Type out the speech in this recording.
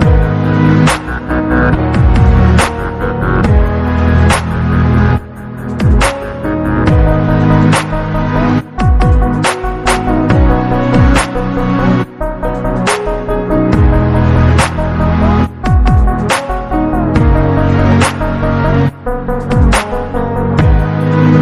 (no speech)